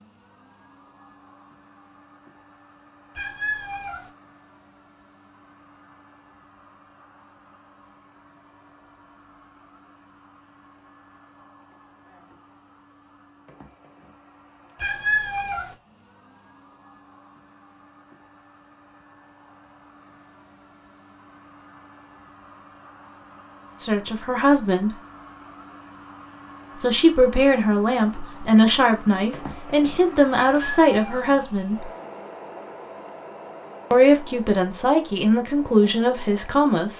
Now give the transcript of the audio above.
Search of her husband. So she prepared her lamp and a sharp knife, and hid them out of sight of her husband. Story of Cupid and Psyche in the conclusion of his Comus.